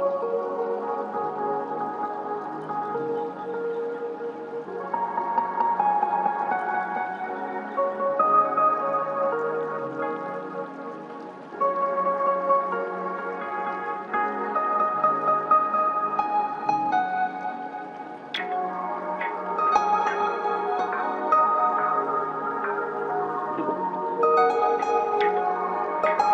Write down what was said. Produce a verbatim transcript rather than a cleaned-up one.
(no speech)